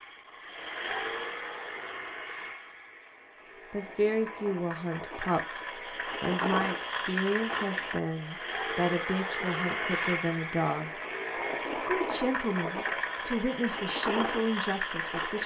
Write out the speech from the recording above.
but very few will hunt pups, and my experience has been that a bitch will hunt quicker than a dog. Good gentlemen, to witness the shameful injustice with which